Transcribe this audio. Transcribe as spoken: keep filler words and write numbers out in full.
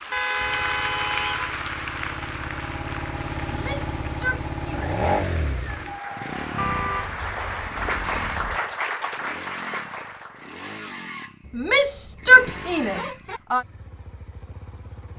Mister Penis! Uh